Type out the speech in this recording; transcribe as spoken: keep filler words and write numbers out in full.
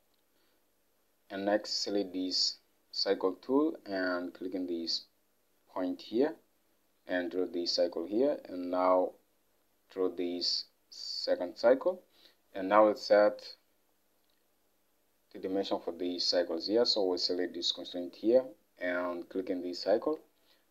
And next select this cycle tool and click on this point here and draw this cycle here, and now draw this second cycle. And now let's set the dimension for these cycles here. So we'll select this constraint here and click on this cycle